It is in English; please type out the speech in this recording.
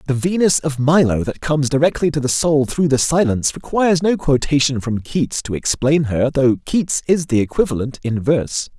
The Venus of Milo that comes directly to the soul through the silence requires no quotation from Keats to explain her, though Keats is the equivalent in verse.